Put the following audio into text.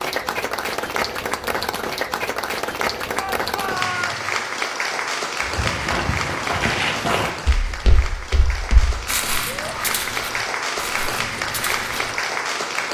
(no speech)